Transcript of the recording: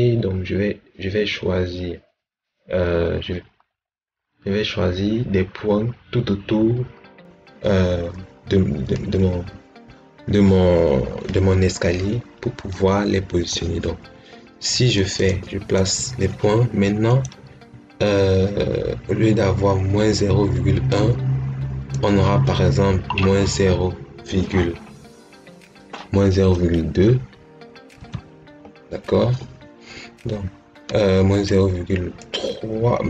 Et donc je vais choisir des points tout autour de mon escalier pour pouvoir les positionner. Donc si je place les points maintenant, au lieu d'avoir moins 0,1, on aura par exemple moins 0,2, d'accord, donc moins 0,3,